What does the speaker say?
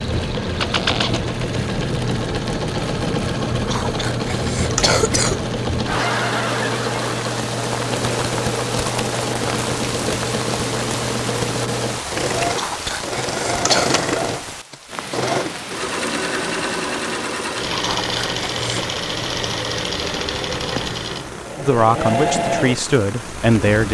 The rock on which the tree stood, and there